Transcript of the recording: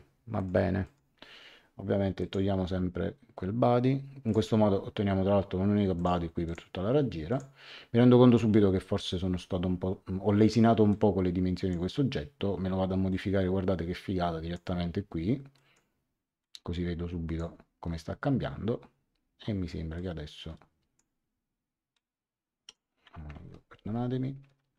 Va bene. Ovviamente togliamo sempre quel body, in questo modo otteniamo tra l'altro un unico body qui per tutta la raggiera. Mi rendo conto subito che forse sono stato un po', ho lesinato un po' con le dimensioni di questo oggetto, me lo vado a modificare, guardate che figata, direttamente qui, così vedo subito come sta cambiando, e mi sembra che adesso, perdonatemi,